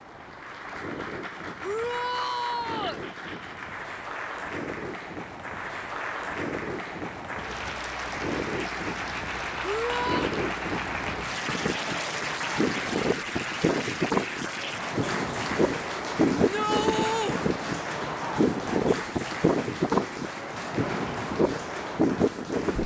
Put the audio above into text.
No!